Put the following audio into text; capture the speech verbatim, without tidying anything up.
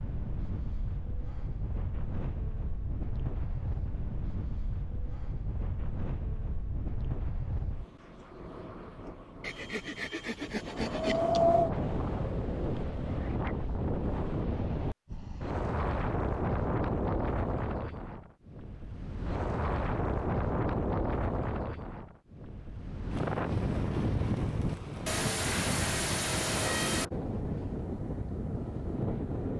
(no speech)